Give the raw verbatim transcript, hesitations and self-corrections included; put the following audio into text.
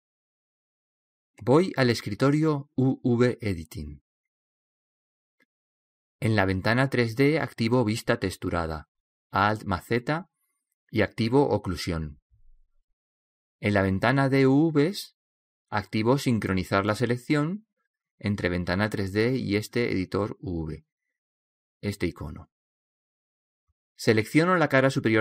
Voy al escritorio U V Editing. En la ventana tres D activo vista texturada, Alt más Z y activo oclusión. En la ventana de U Vs activo sincronizar la selección entre ventana tres D y este editor U V, este icono. Selecciono la cara superior